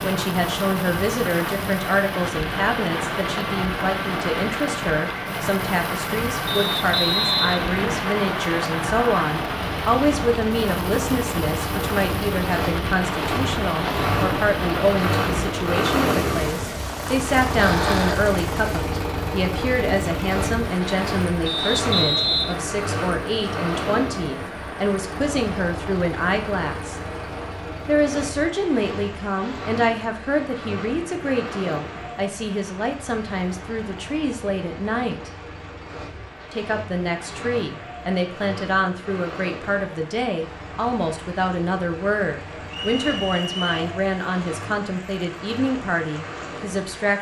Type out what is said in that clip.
when she had shown her visitor different articles and cabinets that she deemed likely to interest her, some tapestries, wood carvings, ivories, miniatures, and so on, always with a mien of listlessness which might either have been constitutional or partly owing to the situation of the place, they sat down to an early couplet. He appeared as a handsome and gentlemanly personage of 6 or 8 and 20, and was quizzing her through an eyeglass. "There is a surgeon lately come, and I have heard that he reads a great deal. I see his light sometimes through the trees late at night." "Take up the next tree," and they planted on through a great part of the day, almost without another word. Winterbourne's mind ran on his contemplated evening party, his abstraction